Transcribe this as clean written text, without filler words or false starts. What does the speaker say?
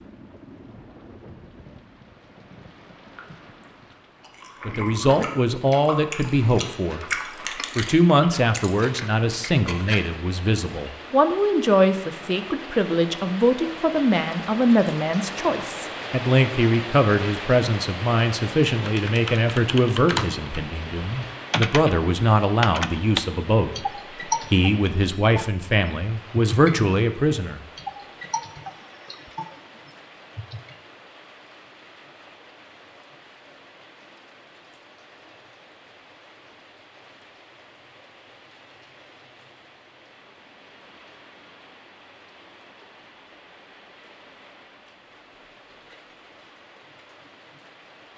But the result was all that could be hoped for. For 2 months afterwards, not a single native was visible. One who enjoys the sacred privilege of voting for the man of another man's choice. At length he recovered his presence of mind sufficiently to make an effort to avert his impending doom. The brother was not allowed the use of a boat. He, with his wife and family, was virtually a prisoner.